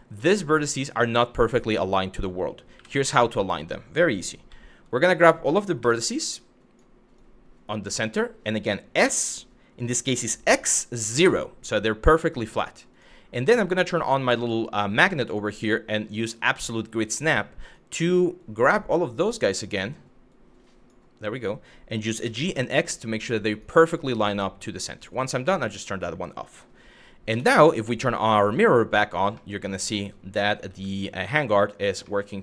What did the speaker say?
These vertices are not perfectly aligned to the world. Here's how to align them. Very easy. We're going to grab all of the vertices on the center. And again, S, in this case, is X0. So they're perfectly flat. And then I'm going to turn on my little magnet over here and use absolute grid snap to grab all of those guys again. There we go. And use a G and X to make sure that they perfectly line up to the center. Once I'm done, I just turn that one off. And now if we turn our mirror back on, you're going to see that the handguard is working